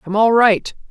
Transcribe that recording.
I'm all right.